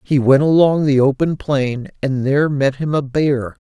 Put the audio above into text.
He went along the open plain, and there met him a bear.